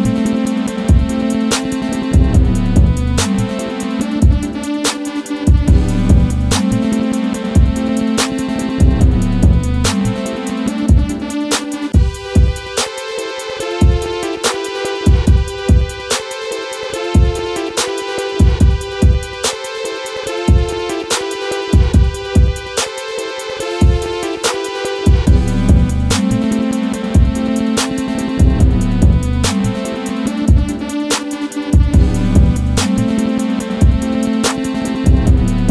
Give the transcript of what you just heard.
(no speech)